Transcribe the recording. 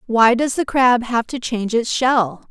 Why does the crab have to change its shell?